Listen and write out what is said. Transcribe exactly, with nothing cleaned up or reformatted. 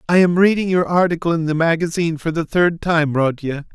I am reading your article in the magazine for the third time, Rodya.